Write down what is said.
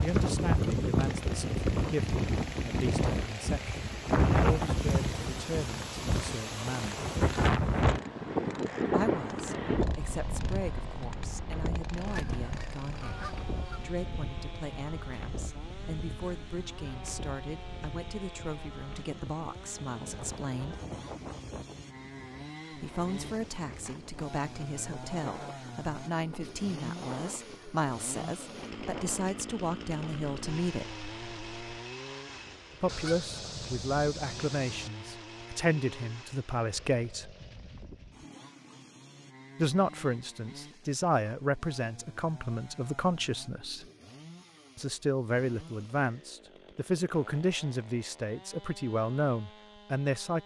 The understanding demands that something be given, at least at conception, in order to be able to determine it in a certain manner. I was, except Sprague, of course, and I had no idea it had gone yet. Drake wanted to play anagrams, and before the bridge game started, I went to the trophy room to get the box, Miles explained. He phones for a taxi to go back to his hotel. About 9:15 that was, Miles says, but decides to walk down the hill to meet it. The populace, with loud acclamations, attended him to the palace gate. Does not, for instance, desire represent a complement of the consciousness? Are still very little advanced. The physical conditions of these states are pretty well known, and their psychological